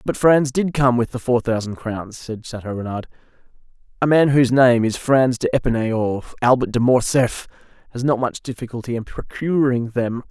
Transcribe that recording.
"But Franz did come with the 4,000 crowns, said Chateau Renaud. "A man whose name is Franz de Epinay or Albert de Morcerf has not much difficulty in procuring them.